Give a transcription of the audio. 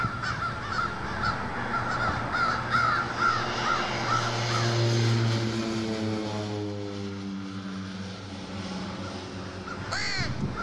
(no speech)